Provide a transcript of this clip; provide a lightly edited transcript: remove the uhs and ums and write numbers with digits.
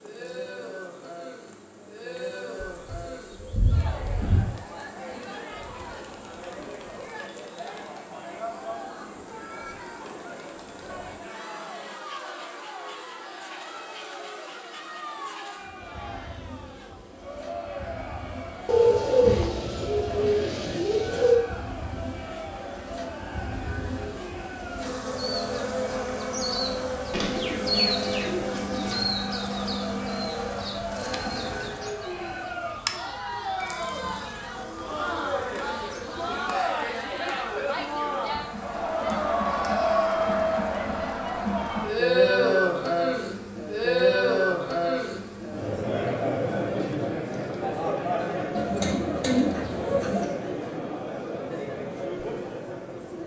(no speech)